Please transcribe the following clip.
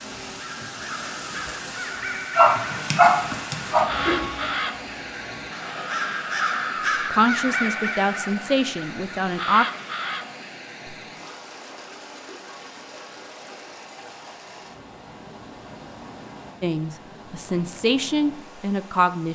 Consciousness without sensation, without an object. Things, a sensation and a cognition.